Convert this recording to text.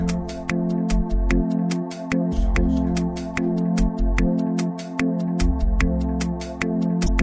(no speech)